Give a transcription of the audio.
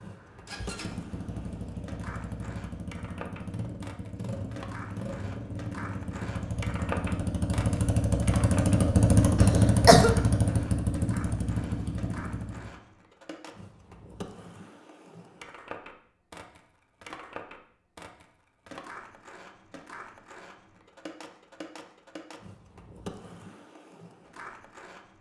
(no speech)